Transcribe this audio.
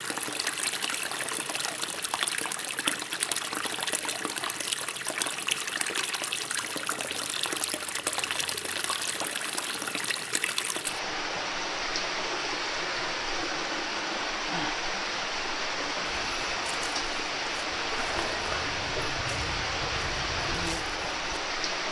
(no speech)